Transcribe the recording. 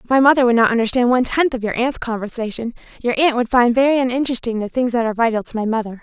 My mother would not understand 1/10 of your aunt's conversation. Your aunt would find very uninteresting the things that are vital to my mother.